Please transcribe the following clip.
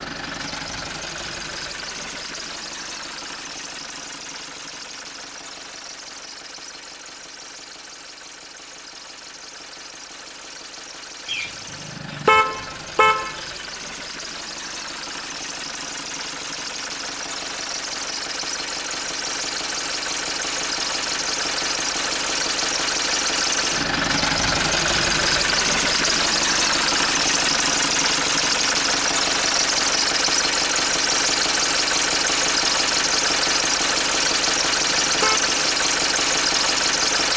(no speech)